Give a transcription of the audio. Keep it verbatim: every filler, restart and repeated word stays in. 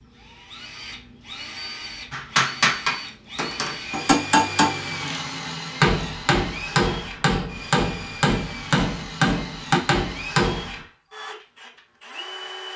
(no speech)